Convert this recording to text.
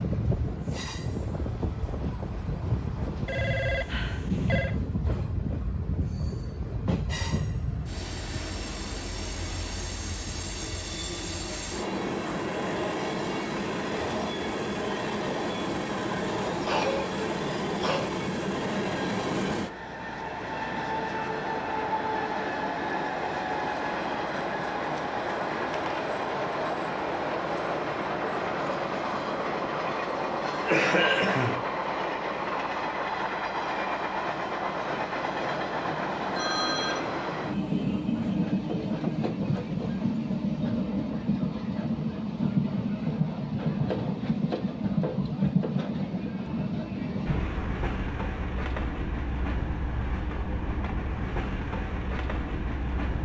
(no speech)